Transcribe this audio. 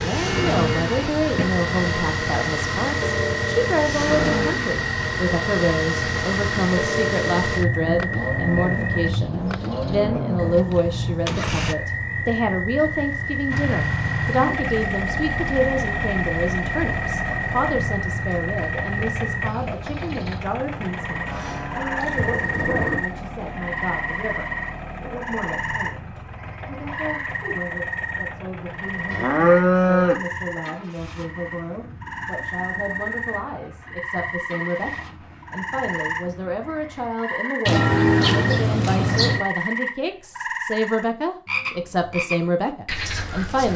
Well, whether there ain't no home path without Miss Potts. She drives all over the country, with up her rears, overcome with secret laughter, dread, and mortification. Then, in a low voice, she read the couplet. They had a real Thanksgiving dinner. The doctor gave them sweet potatoes and cranberries and turnips. Father sent a spare rib, and Mrs. Cobb a chicken and a jar of mincemeat. And Eliza wasn't swearing when she said, my God, the river. It was more like honey. Who was it that sold the clean honey? Mr. Ladd in North Riverboro. What child had wonderful eyes, except the same Rebecca? And finally, was there ever a child in the world that began by sold by the 100 cakes, save Rebecca? Except the same Rebecca. And finally,